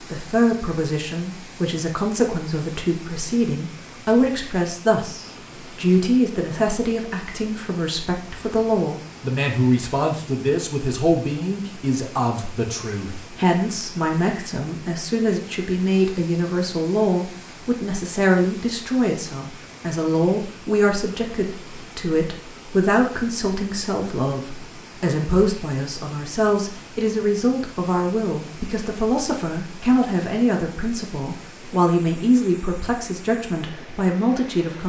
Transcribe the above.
The third proposition, which is a consequence of the two preceding, I would express thus: duty is the necessity of acting from respect for the law. The man who responds to this with his whole being is of the truth. Hence, my maxim, as soon as it should be made a universal law, would necessarily destroy itself. As a law, we are subjected to it without consulting self-love. As imposed by us on ourselves, it is the result of our will, because the philosopher cannot have any other principle, while he may easily perplex his judgment by a multitude of